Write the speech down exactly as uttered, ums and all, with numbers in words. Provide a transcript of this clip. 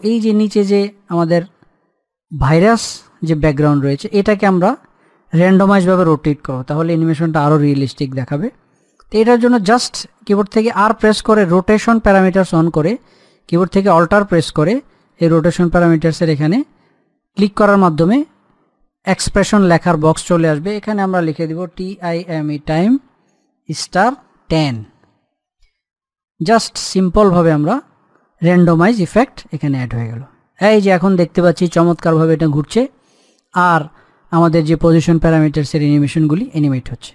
এই যে নিচে যে আমাদের ভাইরাস যে ব্যাকগ্রাউন্ড রয়েছে এটাকে আমরা র্যান্ডমাইজভাবে রোটেট করব, তাহলে অ্যানিমেশনটা আরও রিয়েলিস্টিক দেখাবে। তো এটার জন্য জাস্ট কিবোর্ড থেকে আর প্রেস করে রোটেশন প্যারামিটার্স অন করে কিবোর্ড থেকে অল্টার প্রেস করে এই রোটেশন প্যারামিটার্সের এখানে ক্লিক করার মাধ্যমে এক্সপ্রেশন লেখার বক্স চলে আসবে। এখানে আমরা লিখে দিব T I M E time star ten. Just সিম্পলভাবে আমরা র্যান্ডমাইজ ইফেক্ট এখানে অ্যাড হয়ে গেল। এই যে এখন দেখতে পাচ্ছি চমৎকারভাবে এটা ঘুরছে আর আমাদের যে পজিশন প্যারামিটার্সের অ্যানিমেশনগুলি অ্যানিমেট হচ্ছে।